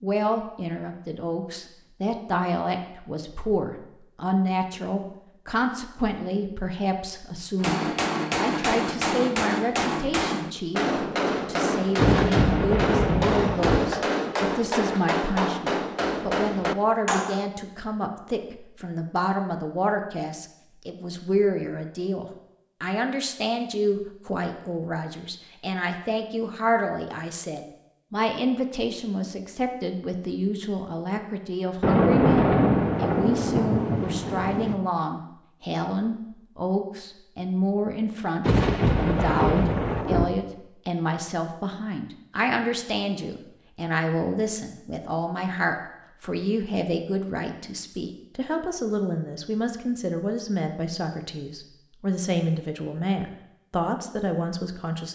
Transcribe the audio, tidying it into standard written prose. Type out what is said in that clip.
"Well," interrupted Oakes, "that dialect was poor, unnatural, consequently perhaps assumed. I tried to save my reputation, Chief, to save being good as the old goes, but this is my punishment. But when the water began to come up thick from the bottom of the water cask it was wearier a deal." "I understand you quite, Old Rogers, and I thank you heartily," I said. My invitation was accepted with the usual alacrity of hungry men, and we soon were striding along, Hallen, Oakes, and Moore in front, and Dowd, Elliott, and myself behind. "I understand you, and I will listen with all my heart, for you have a good right to speak." To help us a little in this, we must consider what is meant by Socrates, or the same individual man. Thoughts that I once was conscious